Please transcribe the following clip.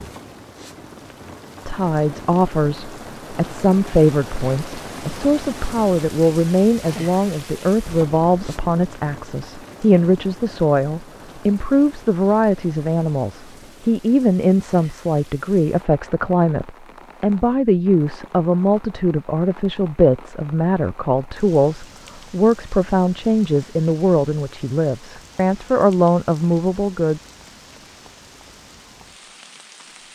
Tides offers, at some favored points, a source of power that will remain as long as the earth revolves upon its axis. He enriches the soil, improves the varieties of animals. He even, in some slight degree, affects the climate. And by the use of a multitude of artificial bits of matter called tools, works profound changes in the world in which he lives. Transfer or loan of movable goods